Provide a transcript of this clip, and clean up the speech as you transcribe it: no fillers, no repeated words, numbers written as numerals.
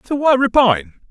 The why repine?